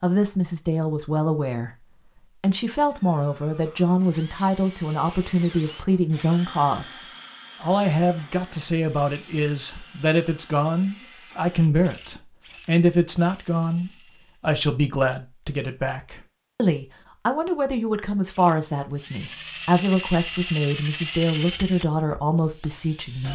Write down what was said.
Of this Mrs. Dale was well aware; and she felt, moreover, that John was entitled to an opportunity of pleading his own cause. "All I have got to say about it is, that if it's gone, I can bear it; and if it's not gone, I shall be glad to get it back." "Really, I wonder whether you would come as far as that with me?" As the request was made, Mrs. Dale looked at her daughter almost beseechingly.